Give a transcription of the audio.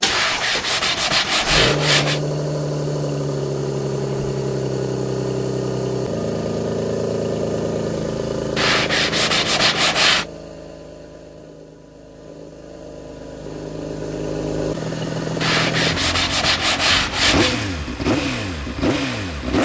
(no speech)